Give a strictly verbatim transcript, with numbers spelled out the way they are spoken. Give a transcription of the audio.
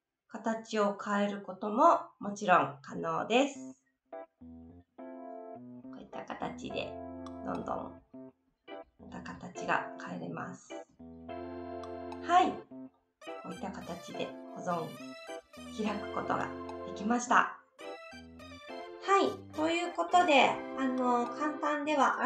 形を変えることももちろん可能です。こういった形でどんどんまた形が変えれます。はい。こういった形で保存、開くことができました。はい。ということで、あの、簡単ではあ